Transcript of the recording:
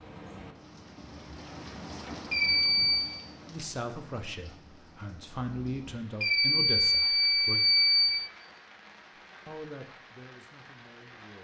the south of Russia, and finally turned up in Odessa, where that there is nothing more in the world.